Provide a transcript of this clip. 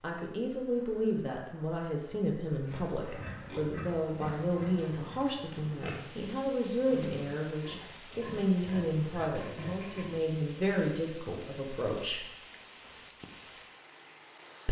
I could easily believe that from what I had seen of him in public, for though by no means a harsh looking man, he had a reserved air which, if maintained in private, must have made him very difficult of approach.